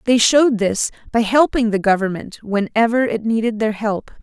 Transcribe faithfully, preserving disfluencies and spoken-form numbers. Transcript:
They showed this by helping the government whenever it needed their help.